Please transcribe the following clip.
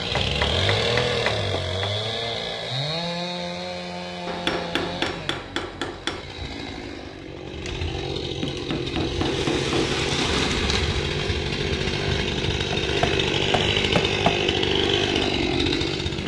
(no speech)